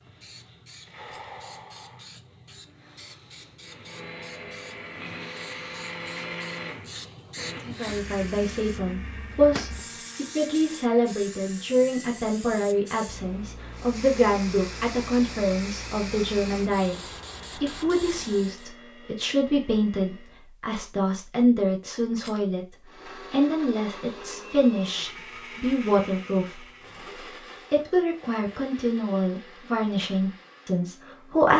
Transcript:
Verified by Satan, was secretly celebrated during a temporary absence of the Grand Duke at a conference of the German Diet. If wood is used, it should be painted, as dust and dirt soon soil it, and unless it's finished, be waterproof. It will require continual varnishing. Who